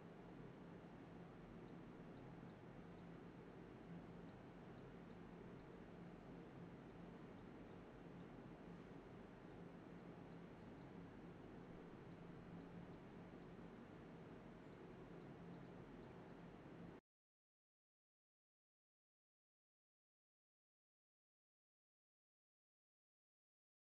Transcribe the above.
(no speech)